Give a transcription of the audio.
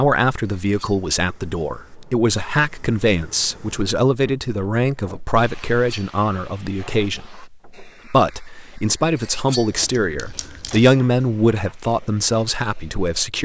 hour after the vehicle was at the door. It was a hack conveyance, which was elevated to the rank of a private carriage in honor of the occasion. But, in spite of its humble exterior, the young men would have thought themselves happy to have secured